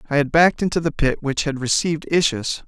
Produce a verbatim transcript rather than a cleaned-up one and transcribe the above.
I had backed into the pit which had received Ischias,